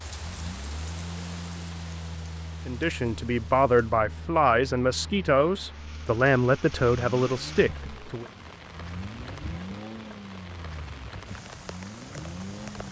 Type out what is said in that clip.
Conditioned to be bothered by flies and mosquitoes, the lamb let the toad have a little stick to